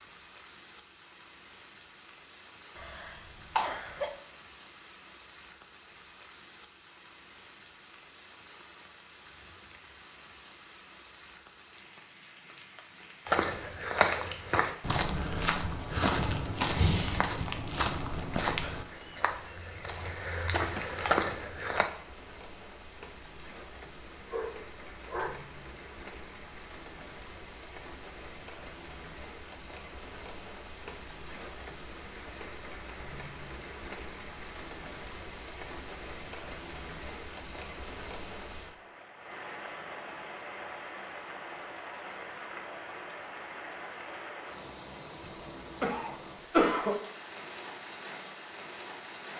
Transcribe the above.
(no speech)